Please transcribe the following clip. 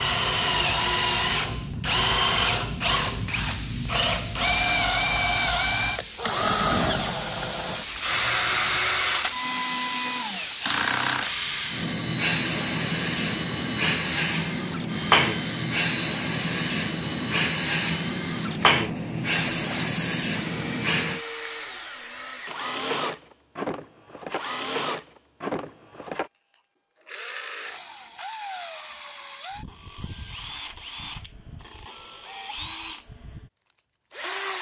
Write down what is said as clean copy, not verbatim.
(no speech)